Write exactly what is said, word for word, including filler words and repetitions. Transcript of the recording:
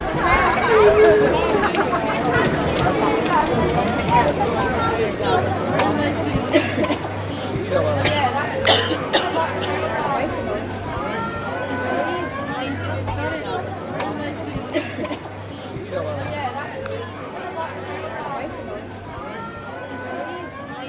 (no speech)